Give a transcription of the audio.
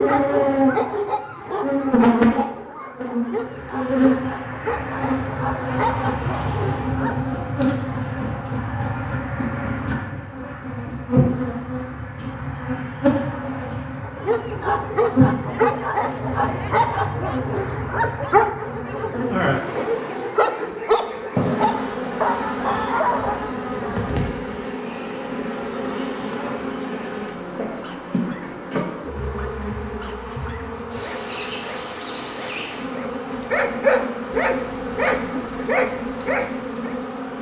(no speech)